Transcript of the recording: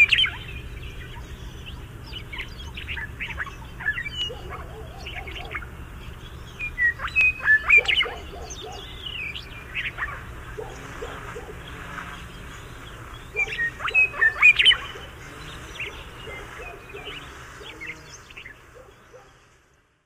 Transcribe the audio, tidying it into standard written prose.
(no speech)